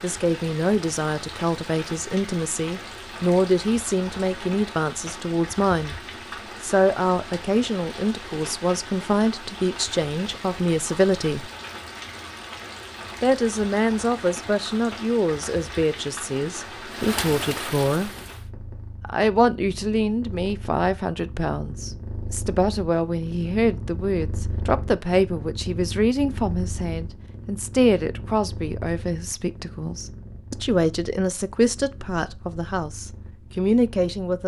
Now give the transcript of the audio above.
This gave me no desire to cultivate his intimacy, nor did he seem to make any advances towards mine, so our occasional intercourse was confined to the exchange of mere civility. "That is a man's office, but not yours, as Beatrice says," retorted Flora. "I want you to lend me £500. Mr. Butterwell, when he heard the words, dropped the paper which he was reading from his hand, and stared at Crosby over his spectacles. Situated in a sequestered part of the house, communicating with